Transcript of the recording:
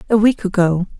A week ago,